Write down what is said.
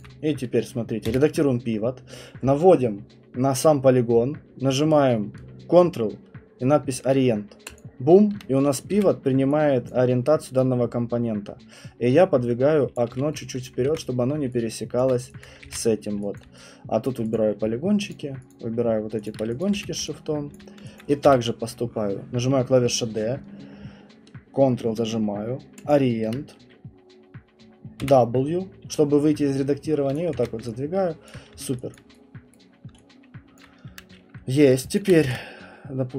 И теперь смотрите, редактируем pivot, наводим на сам полигон, нажимаем Ctrl и надпись Orient. Бум, и у нас pivot принимает ориентацию данного компонента. И я подвигаю окно чуть-чуть вперед, чтобы оно не пересекалось с этим вот. А тут выбираю полигончики, выбираю вот эти полигончики с шифтом. И также поступаю. Нажимаю клавишу D, Ctrl зажимаю, Orient, W, чтобы выйти из редактирования, и вот так вот задвигаю. Супер. Есть. Теперь, допустим,